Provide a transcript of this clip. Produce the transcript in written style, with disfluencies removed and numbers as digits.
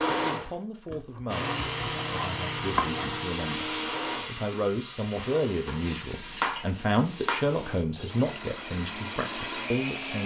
Upon the 4th of March, I have good reason to remember that I rose somewhat earlier than usual, and found that Sherlock Holmes has not yet finished his breakfast. All that came